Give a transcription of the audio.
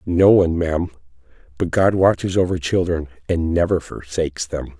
No one, ma'am. But God watches over children and never forsakes them.